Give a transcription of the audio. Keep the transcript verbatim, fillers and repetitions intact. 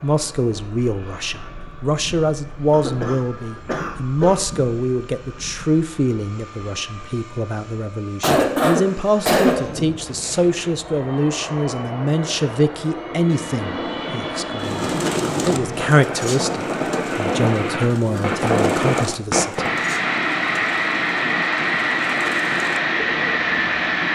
Moscow is real Russia. Russia as it was and will be. In Moscow we would get the true feeling of the Russian people about the revolution. It is impossible to teach the socialist revolutionaries and the Mensheviki anything, he exclaimed. It was characteristic of the general turmoil attending the conquest of the city.